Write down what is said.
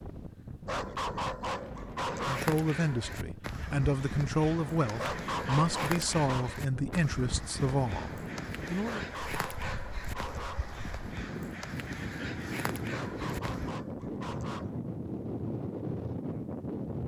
Control of industry and of the control of wealth must be solved in the interests of all.